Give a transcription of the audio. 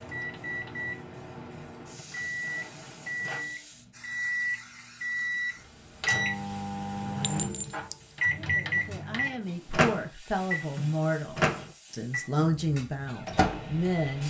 I am a poor, fallible mortal, lounging about. Men